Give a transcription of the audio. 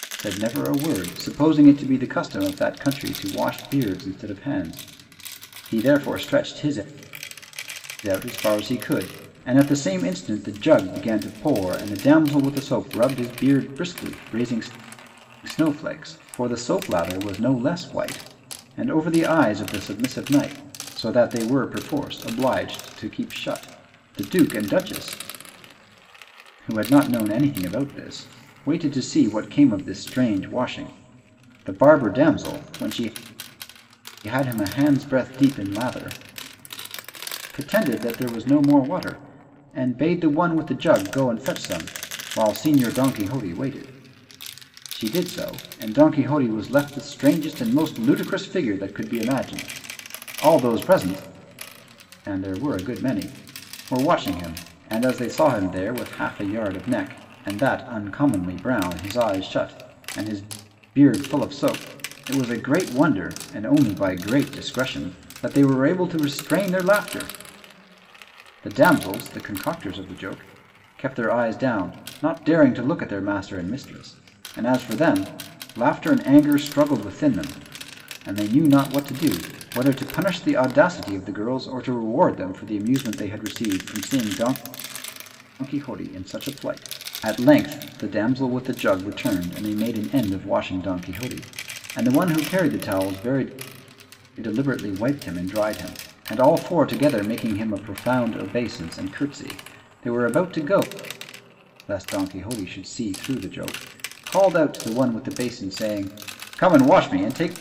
said never a word, supposing it to be the custom of that country to wash beards instead of hands. He therefore stretched his out as far as he could, and at the same instant the jug began to pour, and the damsel with the soap rubbed his beard briskly, raising snowflakes, for the soap lather was no less white, and over the eyes of the submissive knight, so that they were perforce obliged to keep shut. The Duke and Duchess, who had not known anything about this, waited to see what came of this strange washing. The barber damsel, when she had him a hand's breadth deep in lather, pretended that there was no more water, and bade the one with the jug go and fetch some, while Señor Don Quixote waited. She did so, and Don Quixote was left the strangest and most ludicrous figure that could be imagined. All those present, and there were a good many, were watching him, and as they saw him there with half a yard of neck, and that uncommonly brown, his eyes shut, and his beard full of soap, it was a great wonder, and only by great discretion, that they were able to restrain their laughter. The damsels, the concocters of the joke, kept their eyes down, not daring to look at their master and mistress, and as for them, laughter and anger struggled within them, and they knew not what to do, whether to punish the audacity of the girls or to reward them for the amusement they had received from seeing Don Quixote in such a plight. At length the damsel with the jug returned, and they made an end of washing Don Quixote, and the one who carried the towels very deliberately wiped him and dried him, and all four together making him a profound obeisance and curtsy, they were about to go, lest Don Quixote should see through the joke, called out to the one with the basin, saying, "Come and wash me, and take